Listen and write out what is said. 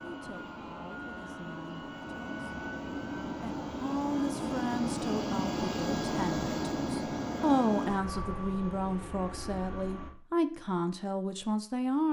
told Outward his 9 victims, and all his friends told Outward their 10 victims. Oh, answered the green-brown frog sadly, I can't tell which ones they are.